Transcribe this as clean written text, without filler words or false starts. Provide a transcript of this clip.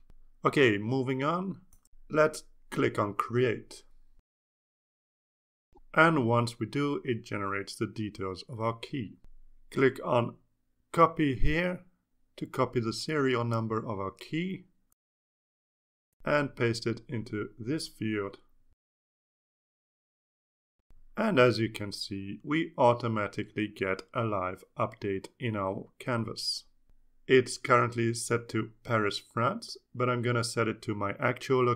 Okay, moving on. Let's click on create. And once we do, it generates the details of our key. Click on copy here to copy the serial number of our key and paste it into this field. And as you can see, we automatically get a live update in our canvas. It's currently set to Paris, France, but I'm gonna set it to my actual